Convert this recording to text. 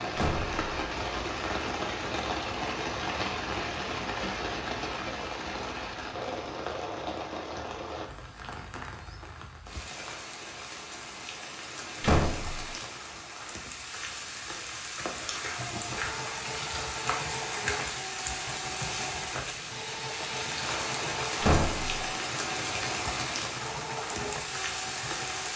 (no speech)